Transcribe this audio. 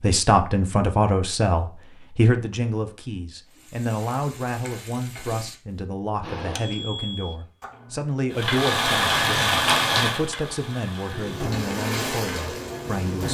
They stopped in front of Otto's cell. He heard the jingle of keys, and then a loud rattle of one thrust into the lock of the heavy oaken door. Suddenly, a door crashed within, and the footsteps of men were heard coming along the corridor, trying to escape.